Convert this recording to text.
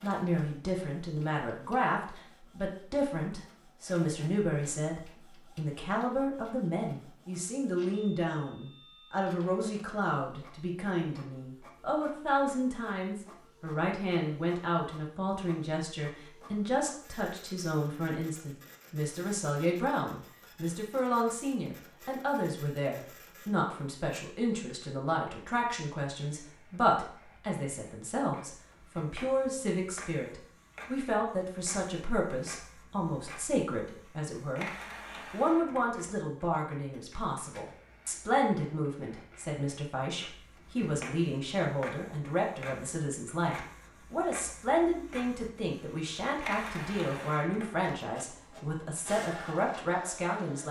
Not merely different in the matter of graft, but different, so Mr. Newberry said, in the caliber of the men. He seemed to lean down out of a rosy cloud to be kind to me. Oh, 1,000 times. Her right hand went out in a faltering gesture and just touched his own for an instant. Mr. Rasselyer Brown, Mr. Furlong Sr., and others were there, not from special interest in the light or traction questions, but, as they said themselves, from pure civic spirit. We felt that for such a purpose, almost sacred, as it were, one would want as little bargaining as possible. Splendid movement, said Mr. Fyshe. He was a leading shareholder and director of the Citizens' Light. What a splendid thing to think that we shan't have to deal for our new franchise with a set of corrupt rapscallions